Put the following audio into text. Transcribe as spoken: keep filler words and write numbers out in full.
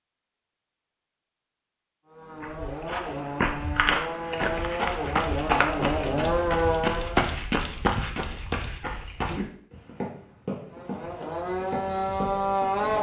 (no speech)